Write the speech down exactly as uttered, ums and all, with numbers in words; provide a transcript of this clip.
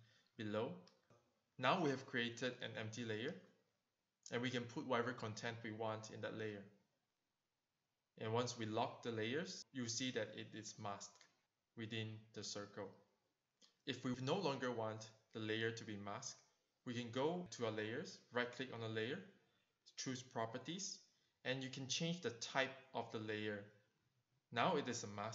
below. Now we have created an empty layer, and we can put whatever content we want in that layer. And once we lock the layers, you see that it is masked within the circle. If we no longer want the layer to be masked, we can go to our layers, right click on a layer, choose properties, and you can change the type of the layer. Now it is a mask.